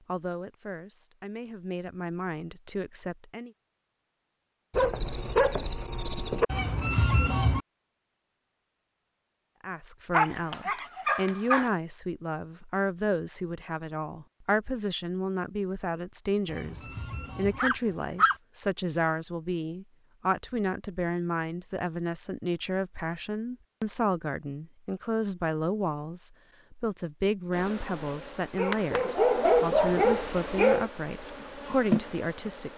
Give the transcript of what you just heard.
although at first I may have made up my mind to accept any. Ask for an ell. And you and I, sweet love, are of those who would have it all. Our position will not be without its dangers. In a country life, such as ours will be, ought we not to bear in mind the evanescent nature of passion? A saw garden, enclosed by low walls, built of big round pebbles set in layers, alternately sloping or upright, according to the artistic